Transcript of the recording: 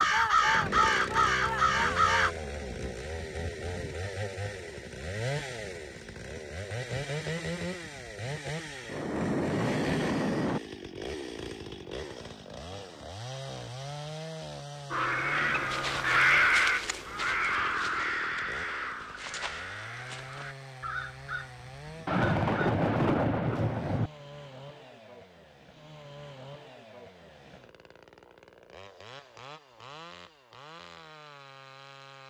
(no speech)